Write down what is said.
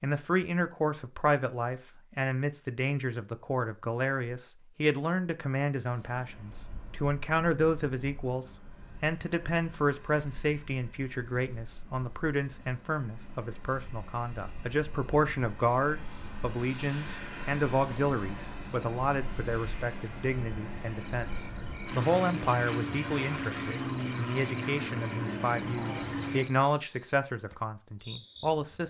In the free intercourse of private life, and amidst the dangers of the court of Galerius, he had learned to command his own passions, to encounter those of his equals, and to depend for his present safety and future greatness on the prudence and firmness of his personal conduct. A just proportion of guards, of legions, and of auxiliaries was allotted for their respective dignity and defense. The whole empire was deeply interested in the education of these 5 youths, the acknowledged successors of Constantine. All assistance